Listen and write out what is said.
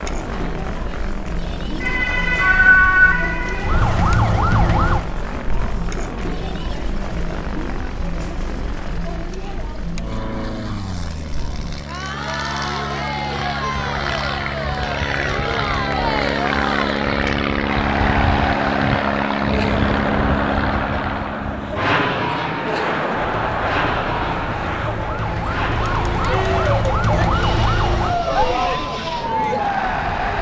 (no speech)